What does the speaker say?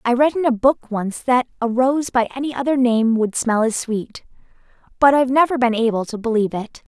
I read in a book once that a rose by any other name would smell as sweet, but I've never been able to believe it.